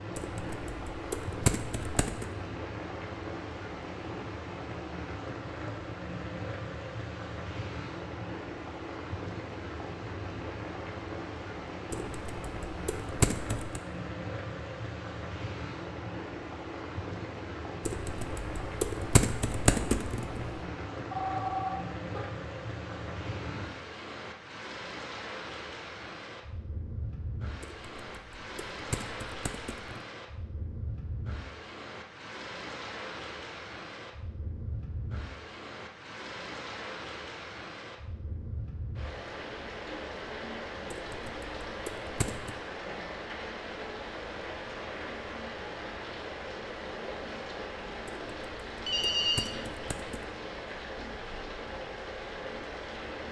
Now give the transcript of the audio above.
(no speech)